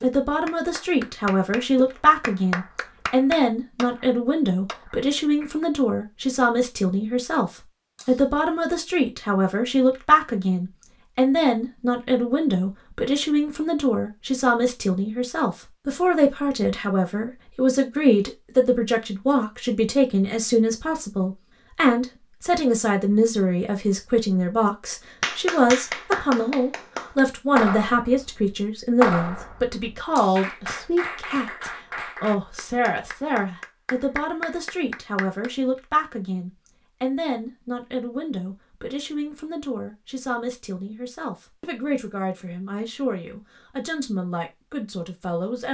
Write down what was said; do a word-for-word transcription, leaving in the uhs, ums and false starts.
At the bottom of the street, however, she looked back again, and then, not at a window, but issuing from the door, she saw Miss Tilney herself. At the bottom of the street, however, she looked back again, and then, not at a window, but issuing from the door, she saw Miss Tilney herself. Before they parted, however, it was agreed that the projected walk should be taken as soon as possible, and, setting aside the misery of his quitting their box, she was, upon the whole, left one of the happiest creatures in the world. But to be called a sweet cat! Oh, Sarah, Sarah! At the bottom of the street, however, she looked back again, and then, not at a window, but issuing from the door, she saw Miss Tilney herself. I have a great regard for him, I assure you. A gentleman-like, good sort of fellow,